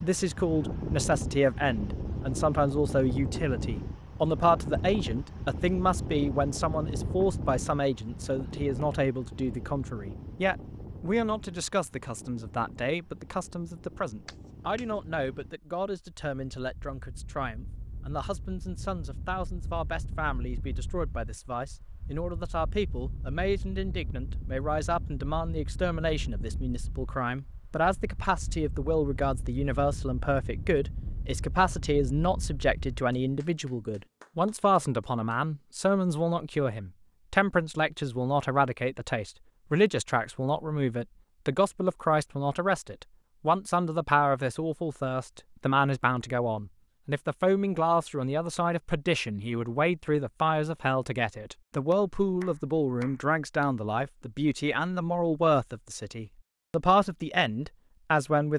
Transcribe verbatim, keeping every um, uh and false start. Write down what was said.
This is called necessity of end, and sometimes also utility. On the part of the agent, a thing must be when someone is forced by some agent so that he is not able to do the contrary. Yet, we are not to discuss the customs of that day, but the customs of the present. I do not know but that God is determined to let drunkards triumph, and the husbands and sons of thousands of our best families be destroyed by this vice, in order that our people, amazed and indignant, may rise up and demand the extermination of this municipal crime. But as the capacity of the will regards the universal and perfect good, its capacity is not subjected to any individual good. Once fastened upon a man, sermons will not cure him. Temperance lectures will not eradicate the taste. Religious tracts will not remove it. The gospel of Christ will not arrest it. Once under the power of this awful thirst, the man is bound to go on. And if the foaming glass were on the other side of perdition, he would wade through the fires of hell to get it. The whirlpool of the ballroom drags down the life, the beauty, and the moral worth of the city. The part of the end, as when with